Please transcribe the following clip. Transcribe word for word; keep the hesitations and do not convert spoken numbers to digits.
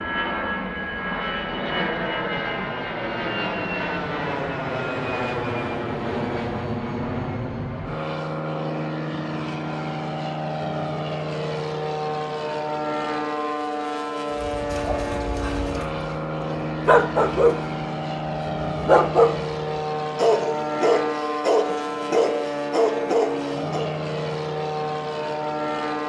(no speech)